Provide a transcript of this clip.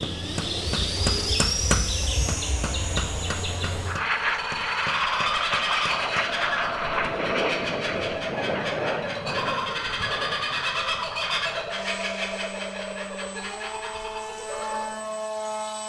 (no speech)